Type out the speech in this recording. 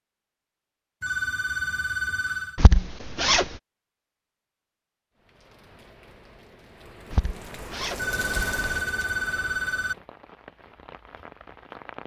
(no speech)